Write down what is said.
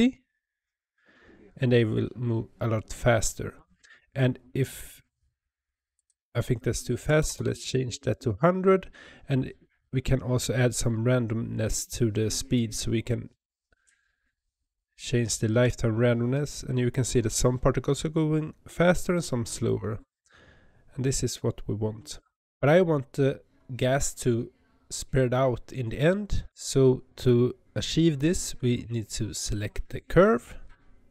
and they will move a lot faster. And if I think that's too fast, so let's change that to 100, and we can also add some randomness to the speed, so we can change the lifetime randomness, and you can see that some particles are going faster and some slower, and this is what we want. But I want the gas to spread out in the end, so to achieve this we need to select the curve,